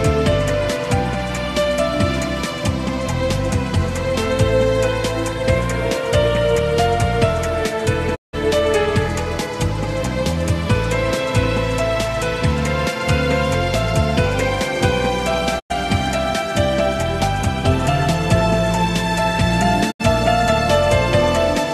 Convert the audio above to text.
(no speech)